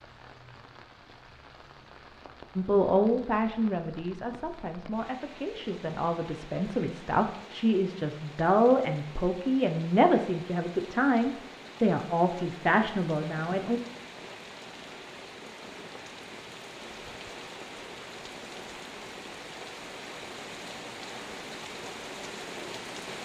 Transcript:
Simple old-fashioned remedies are sometimes more efficacious than all the dispensary stuff. She is just dull and poky and never seems to have a good time. They are awfully fashionable now, and